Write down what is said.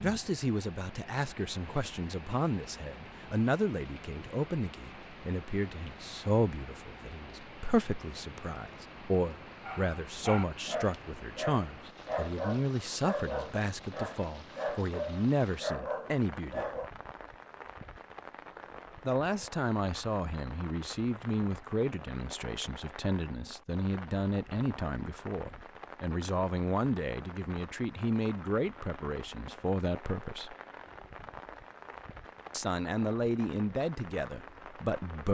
Just as he was about to ask her some questions upon this head, another lady came to open the gate, and appeared to him so beautiful that he was perfectly surprised, or rather so much struck with her charms, that he had nearly suffered his basket to fall, for he had never seen any beauty. The last time I saw him, he received me with greater demonstrations of tenderness than he had done at any time before, and resolving one day to give me a treat, he made great preparations for that purpose. Son and the lady in bed together, but